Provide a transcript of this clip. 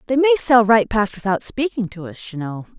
They may sail right past without speaking to us, you know.